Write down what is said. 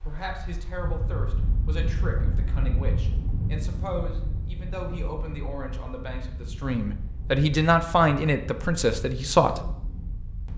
Perhaps his terrible thirst was a trick of the cunning witch, and suppose, even though he opened the orange on the banks of the stream, that he did not find in it the princess that he sought.